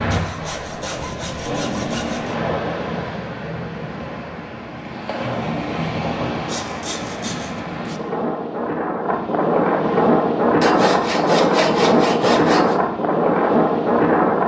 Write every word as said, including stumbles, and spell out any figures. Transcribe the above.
(no speech)